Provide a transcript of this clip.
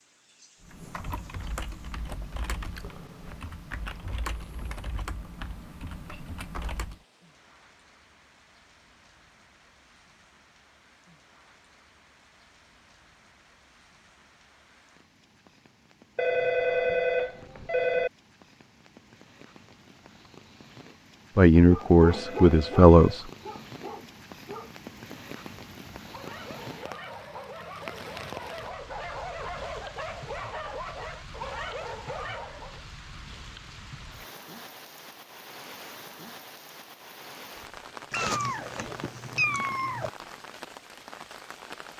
By intercourse with his fellows.